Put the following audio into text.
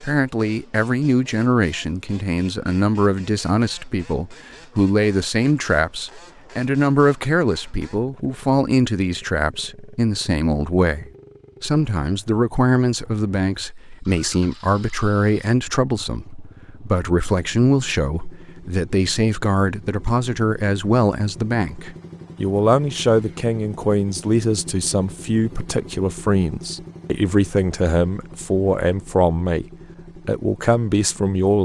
Apparently, every new generation contains a number of dishonest people who lay the same traps, and a number of careless people who fall into these traps in the same old way. Sometimes the requirements of the banks may seem arbitrary and troublesome, but reflection will show that they safeguard the depositor as well as the bank. You will only show the King and Queen's letters to some few particular friends. Everything to him for and from me. It will come best from your